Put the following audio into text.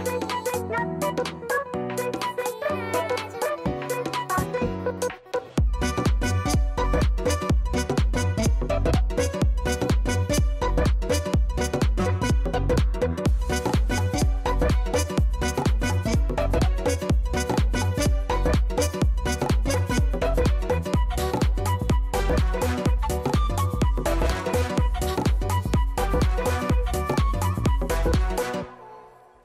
(no speech)